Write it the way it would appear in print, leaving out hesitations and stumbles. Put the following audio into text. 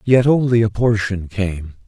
Yet only a portion came.